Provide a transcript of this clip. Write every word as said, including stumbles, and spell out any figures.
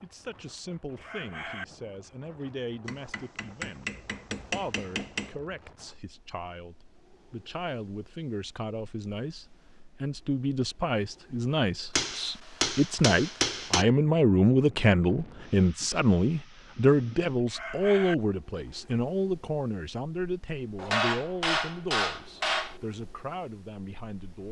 It's such a simple thing, he says, an everyday domestic event. Father corrects his child. The child with fingers cut off is nice, and to be despised is nice. It's night, I am in my room with a candle, and suddenly there are devils all over the place, in all the corners, under the table, and they all open the doors. There's a crowd of them behind the door.